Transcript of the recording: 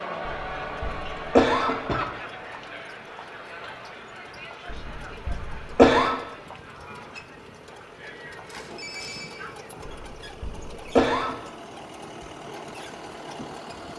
(no speech)